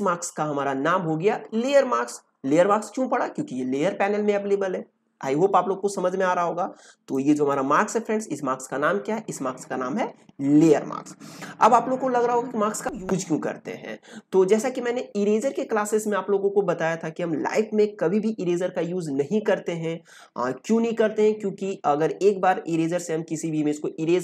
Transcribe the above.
Marks का हमारा नाम हो गया लेयर मार्क्स। लेयर मार्क्स क्यों पड़ा? क्योंकि ये लेयर पैनल में अवेलेबल है। आई होप आप लोग को समझ में आ रहा होगा। तो ये जो हमारा मार्क्स है फ्रेंड्स, इस मार्क्स का नाम क्या है? इस मार्क्स का नाम है लेयर मार्क्स। अब आप लोग को लग रहा होगा कि मार्क्स का यूज क्यों करते हैं। तो जैसा कि मैंने इरेजर के क्लासेस में आप लोगों को बताया था कि हम लाइफ में कभी भी इरेजर का यूज नहीं करते हैं। क्यों नहीं करते हैं? क्योंकि अगर एक बार इरेजर से हम किसी भी इमेज को इरेज